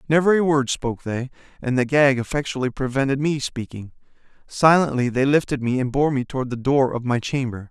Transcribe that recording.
Never a word spoke they, and the gag effectually prevented me speaking. Silently they lifted me and bore me toward the door of my chamber.